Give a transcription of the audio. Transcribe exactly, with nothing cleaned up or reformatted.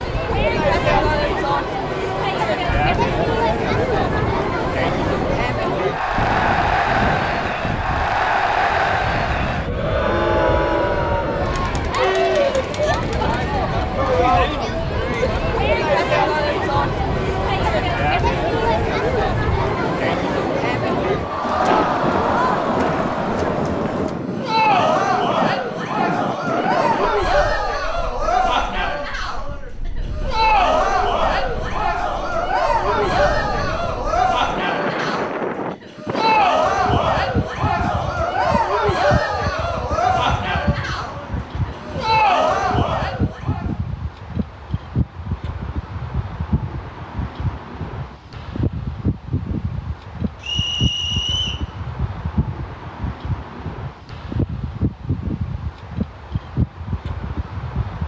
(no speech)